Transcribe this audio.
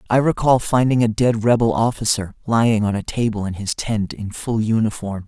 I recall finding a dead rebel officer lying on a table in his tent in full uniform.